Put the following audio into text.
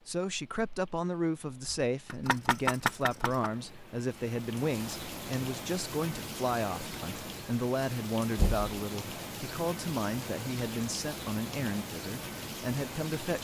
So she crept up on the roof of the safe and began to flap her arms, as if they had been wings, and was just going to fly off, and the lad had wandered about a little. He called to mind that he had been set on an errand thither, and had come to fetch